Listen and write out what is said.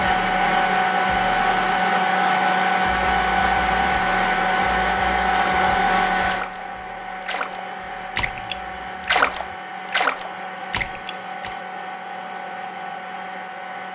(no speech)